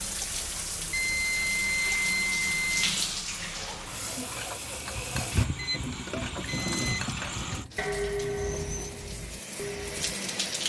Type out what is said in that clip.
(no speech)